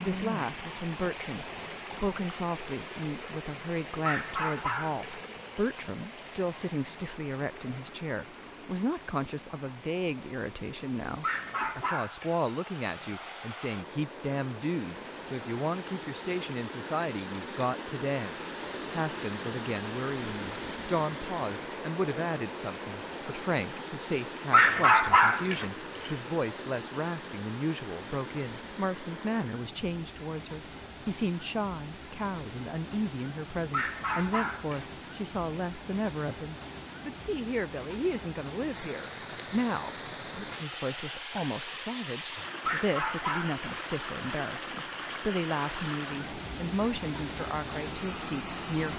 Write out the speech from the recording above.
This last was from Bertram, spoken softly and with a hurried glance toward the hall. Bertram, still sitting stiffly erect in his chair, was not conscious of a vague irritation now. I saw a squaw looking at you and saying, "Heap damn dude, so if you want to keep your station in society, you've got to dance." Haskins was again worrying me. John paused and would have added something, but Frank, his face half flushed in confusion, his voice less rasping than usual, broke in. Marston's manner was changed towards her. He seemed shy, cowed, and uneasy in her presence, and thenceforth she saw less than ever of him. "But see here, Billy, he isn't going to live here." Now, Bertram's voice was almost savage. For this, there could be nothing stiff or embarrassing. Billy laughed in relief and motioned Mr. Arkwright to a seat near